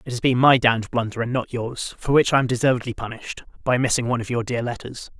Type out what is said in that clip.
It has been my damned blunder and not yours, for which I am deservedly punished, by missing one of your dear letters.